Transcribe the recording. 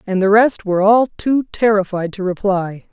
and the rest were all too terrified to reply.